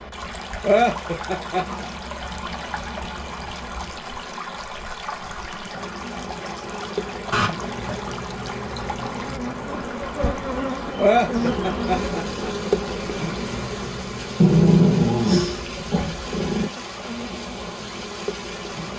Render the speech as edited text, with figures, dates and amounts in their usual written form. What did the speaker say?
(no speech)